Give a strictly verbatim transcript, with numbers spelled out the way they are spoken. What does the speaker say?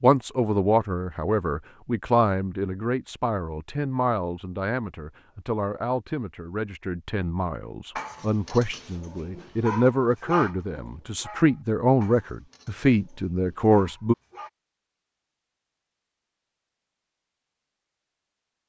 Once over the water, however, we climbed in a great spiral ten miles in diameter until our altimeter registered ten miles. Unquestionably, it had never occurred to them to secrete their own record. The feet in their coarse boots